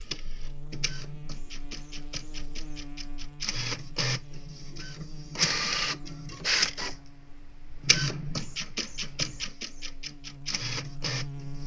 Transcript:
(no speech)